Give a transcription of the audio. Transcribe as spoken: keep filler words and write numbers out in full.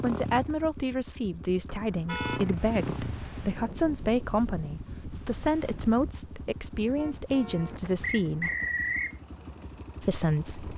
When the Admiralty received these tidings, it begged the Hudson's Bay Company to send its most experienced agents to the scene. Vicens,